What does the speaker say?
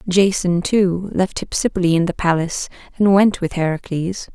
Jason, too, left Hypsipyle in the palace and went with Heracles.